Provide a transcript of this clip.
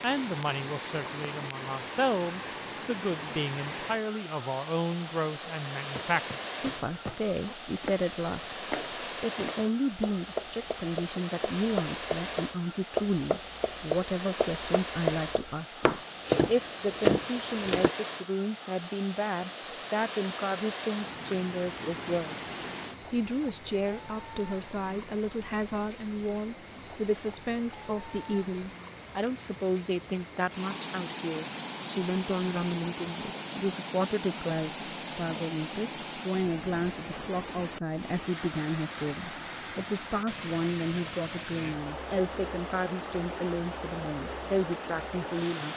and the money will circulate among ourselves the goods being entirely of our own growth and manufacture. "If I stay," he said at last, "it will only be on the strict condition that you answer, and answer truly, whatever questions I like to ask you." If the Confucian in Edward's rooms had been bad, that in Cardlestone's chambers was worse. He drew his chair up to her side, a little haggard and worn with the suspense of the evening. "I don't suppose they think that much out here," she went on ruminatingly. "It is 11:45, Spargo noticed, throwing a glance at the clock outside as he began his story. It was past 1 when he brought it to an end. Elphick and Cardlestone alone for the moment, held with Captain Selina